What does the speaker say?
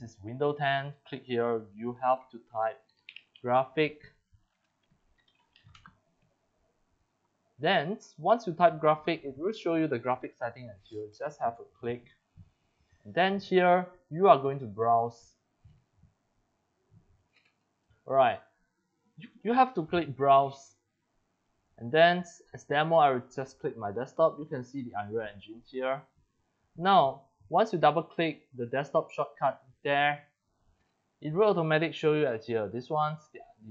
This is Windows 10. Click here. You have to type graphic. Then once you type graphic, it will show you the graphic setting, and you just have to click. Then here you are going to browse. Alright, you have to click browse, and then as demo I will just click my desktop. You can see the Unreal Engine here. Now once you double click the desktop shortcut there, it will automatically show you as here. This one's the